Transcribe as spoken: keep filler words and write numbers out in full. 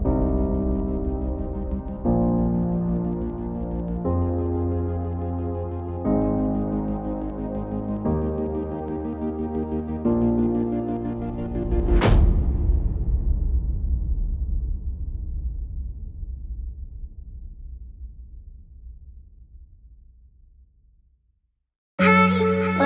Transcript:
(no speech)